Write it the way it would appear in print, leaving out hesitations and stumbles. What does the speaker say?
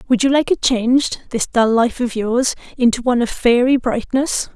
Would you like it changed, this dull life of yours, into one of fairy brightness?